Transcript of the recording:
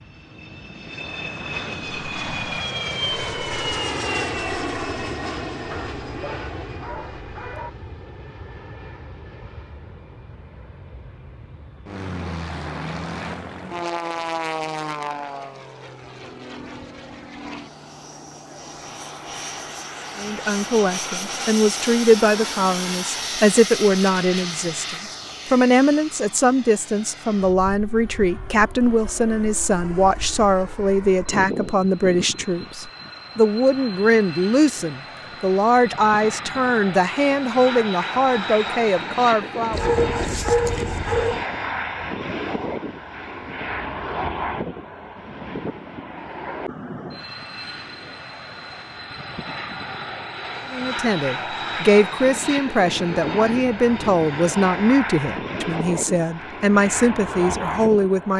Uncollected, and was treated by the colonists as if it were not in existence. From an eminence at some distance from the line of retreat, Captain Wilson and his son watched sorrowfully the attack upon the British troops. The wooden grin loosened, the large eyes turned, the hand holding the hard bouquet of carved flowers. Attended, gave Chris the impression that what he had been told was not new to him. He said, and my sympathies are wholly with my